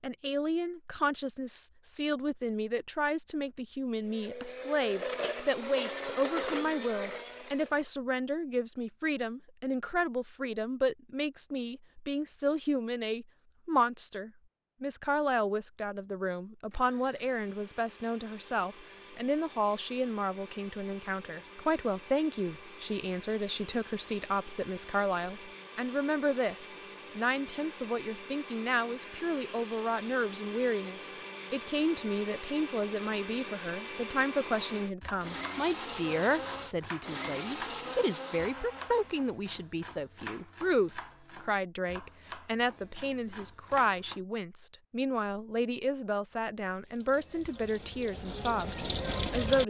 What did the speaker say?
an alien consciousness sealed within me that tries to make the human me a slave that waits to overcome my will, and if I surrender, gives me freedom, an incredible freedom, but makes me, being still human, a monster. Miss Carlyle whisked out of the room, upon what errand was best known to herself, and in the hall she and Marvel came to an encounter. "Quite well, thank you," she answered as she took her seat opposite Miss Carlyle. "And remember this, 9/10 of what you're thinking now is purely overwrought nerves and weariness." It came to me that, painful as it might be for her, the time for questioning had come. "My dear," said he to his lady, "it is very provoking that we should be so few." "Ruth!" cried Drake, and at the pain in his cry she winced. Meanwhile, Lady Isabel sat down and burst into bitter tears and sobs, as though